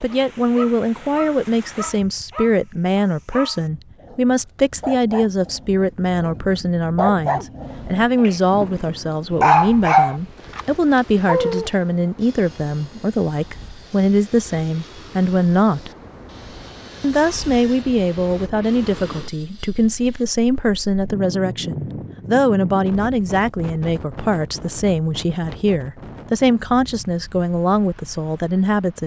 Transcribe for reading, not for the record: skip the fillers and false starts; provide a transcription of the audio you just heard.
But yet, when we will inquire what makes the same spirit man or person, we must fix the ideas of spirit, man, or person in our minds, and having resolved with ourselves what we mean by them, it will not be hard to determine in either of them, or the like, when it is the same, and when not. And thus may we be able, without any difficulty, to conceive the same person at the resurrection, though in a body not exactly in make or parts the same which he had here, the same consciousness going along with the soul that inhabits